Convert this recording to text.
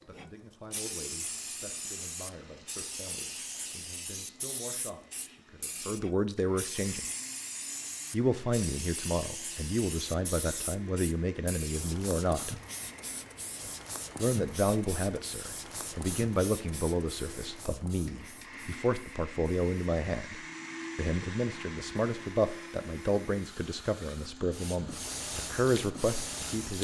But the dignified old lady, respected and admired by the First Family, seemed to have been still more shocked. She could have heard the words they were exchanging. You will find me here tomorrow, and you will decide by that time whether you make an enemy of me or not. Learn that valuable habit, sir, and begin by looking below the surface of me. He forced the portfolio into my hand. To him administered the smartest rebuff that my dull brains could discover on the spur of the moment. Per his request to keep his